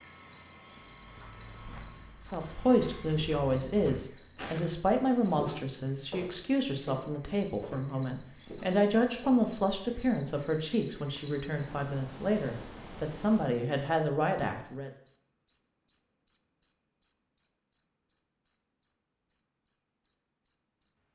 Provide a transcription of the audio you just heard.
Self-poised though she always is, and despite my remonstrances, she excused herself from the table for a moment, and I judged from the flushed appearance of her cheeks when she returned 5 minutes later, that somebody had had the riot act read.